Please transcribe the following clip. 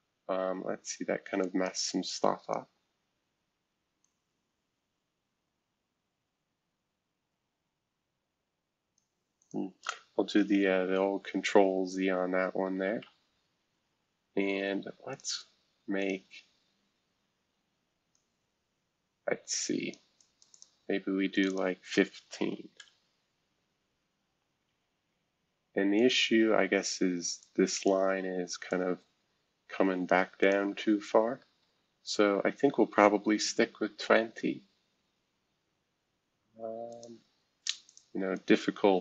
Let's see, that kind of messed some stuff up. We'll do the old Control-Z on that one there. And let's see, maybe we do like 15. And the issue, I guess, is this line is kind of coming back down too far. So I think we'll probably stick with 20. You know, difficult